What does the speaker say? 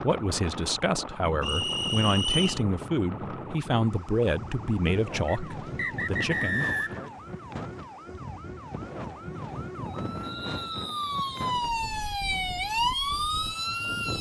What was his disgust, however, when on tasting the food, he found the bread to be made of chalk, the chicken